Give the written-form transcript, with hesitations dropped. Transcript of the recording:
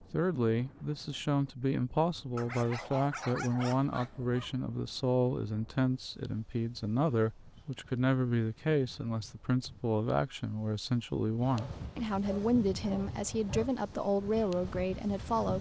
Thirdly, this is shown to be impossible by the fact that when one operation of the soul is intense, it impedes another, which could never be the case unless the principle of action were essentially one. Greyhound had winded him as he had driven up the old railroad grade and had followed.